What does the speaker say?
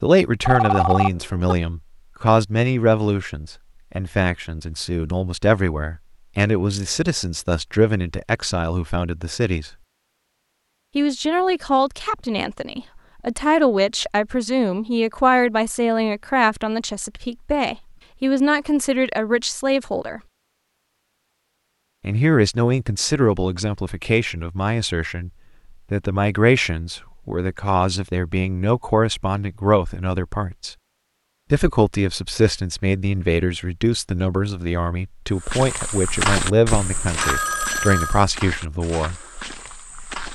The late return of the Hellenes from Ilium caused many revolutions, and factions ensued almost everywhere, and it was the citizens thus driven into exile who founded the cities. He was generally called Captain Anthony, a title which, I presume, he acquired by sailing a craft on the Chesapeake Bay. He was not considered a rich slaveholder. And here is no inconsiderable exemplification of my assertion that the migrations were the cause of there being no correspondent growth in other parts. Difficulty of subsistence made the invaders reduce the numbers of the army to a point at which it might live on the country during the prosecution of the war.